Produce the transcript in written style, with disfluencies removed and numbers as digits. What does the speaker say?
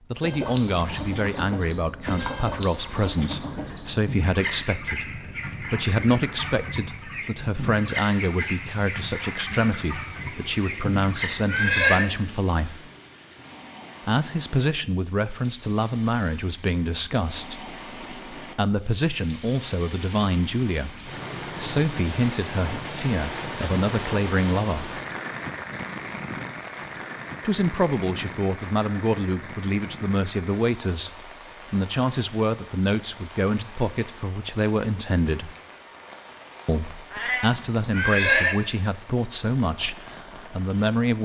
That Lady Ongar should be very angry about Count Pateroff's presence, Sophie had expected, but she had not expected that her friend's anger would be carried to such extremity that she would pronounce a sentence of banishment for life. As his position with reference to love and marriage was being discussed, and the position also of the divine Julia, Sophie hinted her fear of another Clavering lover. It was improbable, she thought, that Madame Gordeloup would leave it to the mercy of the waiters, and the chances were that the notes would go into the pocket for which they were intended. As to that embrace of which he had thought so much, and the memory of